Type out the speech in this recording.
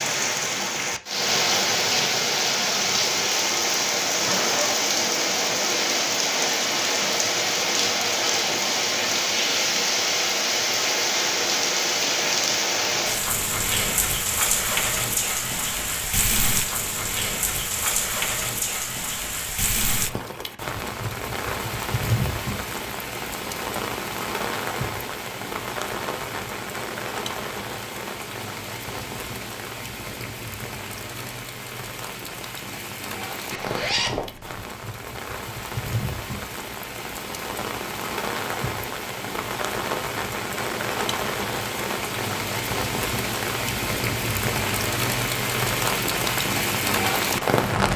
(no speech)